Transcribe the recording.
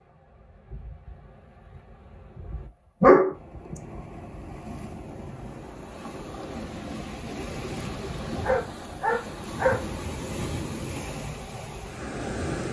(no speech)